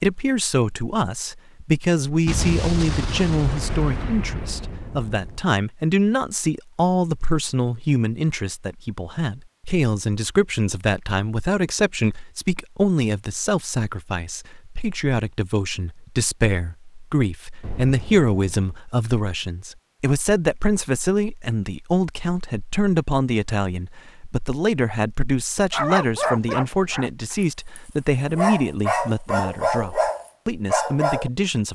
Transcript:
It appears so to us because we see only the general historic interest of that time and do not see all the personal human interest that people had. Tales and descriptions of that time, without exception, speak only of the self-sacrifice, patriotic devotion, despair, grief, and the heroism of the Russians. It was said that Prince Vasily and the old Count had turned upon the Italian, but the later had produced such letters from the unfortunate deceased that they had immediately let the matter drop. Completeness amid the conditions of